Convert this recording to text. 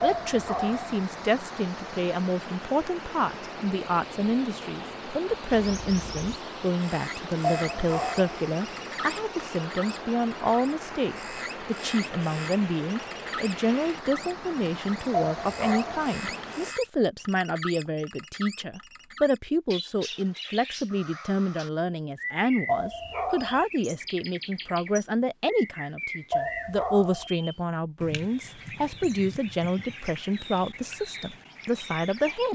Electricity seems destined to play a most important part in the arts and industries. In the present instance, going back to the liver pill circular, I have the symptoms beyond all mistake, the chief among them being a general disinclination to work of any kind. Mr. Phillips might not be a very good teacher, but a pupil so inflexibly determined on learning as Anne was could hardly escape making progress under any kind of teacher. The overstrain upon our brains has produced a general depression throughout the system. The side of the head